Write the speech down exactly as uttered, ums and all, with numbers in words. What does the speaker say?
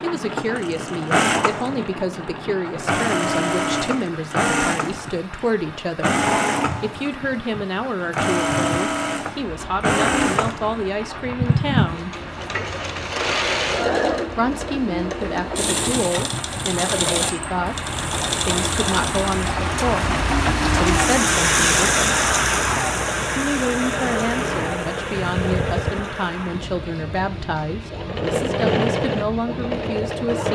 He was a curious Mio, if only because of the curious terms on which two members of the party stood toward each other. If you'd heard him an hour or two ago, he was hot enough to melt all the ice cream in town. Vronsky meant that after the duel, inevitable as he thought, things could not go on as before, but he said something different. Only waiting for an answer, much beyond the accustomed time when children are baptized, Missus Douglas could no longer refuse to accede